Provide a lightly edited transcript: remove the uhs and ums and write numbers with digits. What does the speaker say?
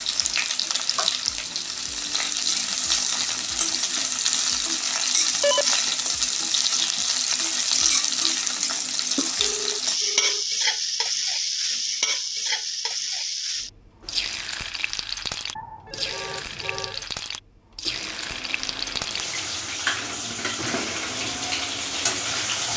(no speech)